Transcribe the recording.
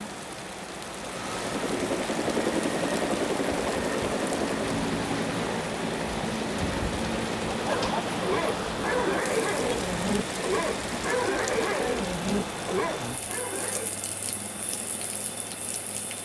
(no speech)